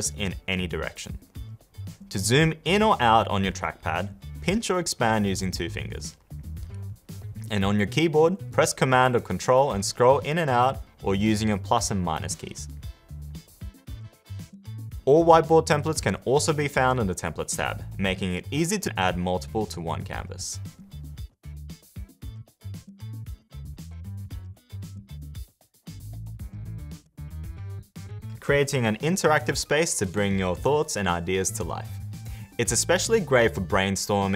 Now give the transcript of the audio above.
in any direction. To zoom in or out on your trackpad, pinch or expand using 2 fingers. And on your keyboard, press Command or Control and scroll in and out or using your plus and minus keys. All whiteboard templates can also be found in the Templates tab, making it easy to add multiple to one canvas. Creating an interactive space to bring your thoughts and ideas to life. It's especially great for brainstorming